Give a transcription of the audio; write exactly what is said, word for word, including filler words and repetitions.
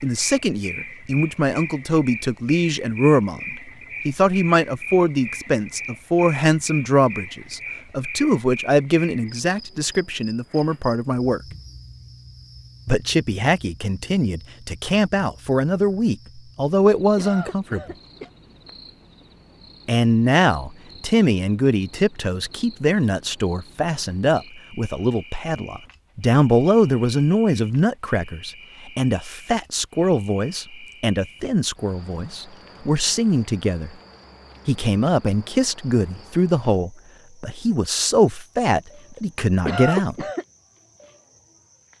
In the second year, in which my Uncle Toby took Liege and Roermond, he thought he might afford the expense of four handsome drawbridges, of two of which I have given an exact description in the former part of my work. But Chippy Hackey continued to camp out for another week, although it was uncomfortable. And now, Timmy and Goody Tiptoes keep their nut store fastened up with a little padlock. Down below there was a noise of nutcrackers, and a fat squirrel voice and a thin squirrel voice were singing together. He came up and kissed Goody through the hole, but he was so fat that he could not get out.